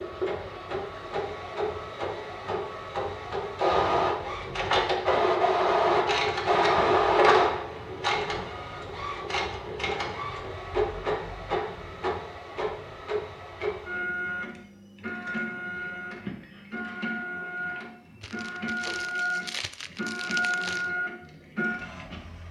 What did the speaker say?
(no speech)